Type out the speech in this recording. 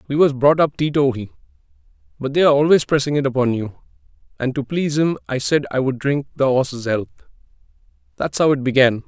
We was brought up teetotal, but they are always pressing it upon you. And to please him, I said I would drink the horse's health. That's how it began.